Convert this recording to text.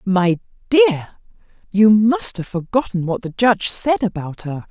"My dear, you must have forgotten what the judge said about her."